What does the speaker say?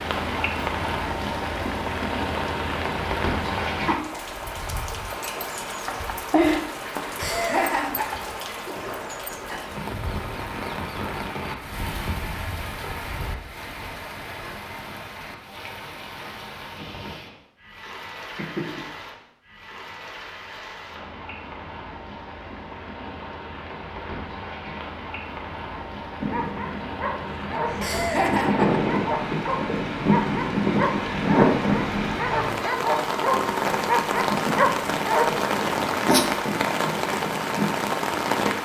(no speech)